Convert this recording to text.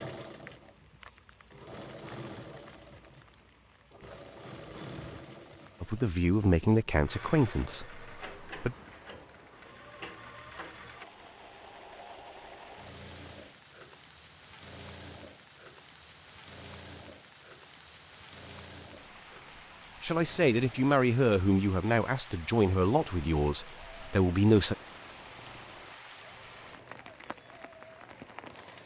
With the view of making the Count's acquaintance. But shall I say that if you marry her whom you have now asked to join her lot with yours, there will be no such...